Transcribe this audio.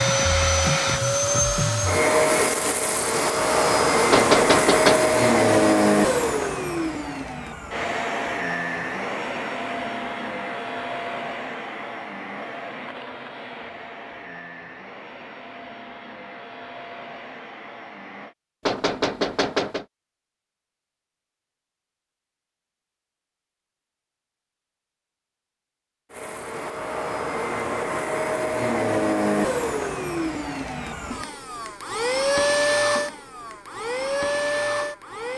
(no speech)